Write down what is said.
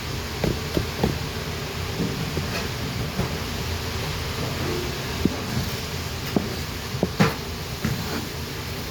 (no speech)